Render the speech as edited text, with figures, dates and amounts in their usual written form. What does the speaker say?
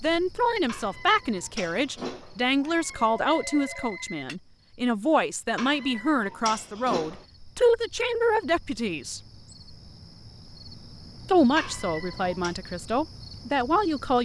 Then, throwing himself back in his carriage, Danglars called out to his coachman, in a voice that might be heard across the road, "To the Chamber of Deputies!" "So much so," replied Monte Cristo, "that while you call